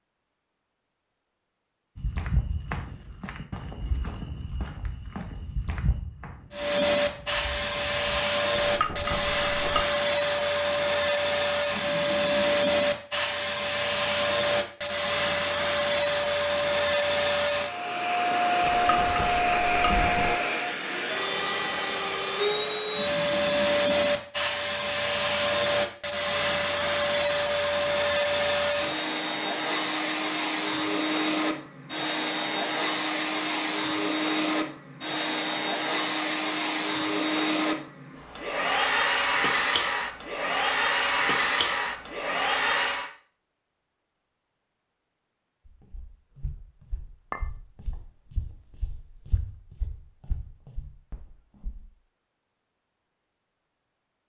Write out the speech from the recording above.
(no speech)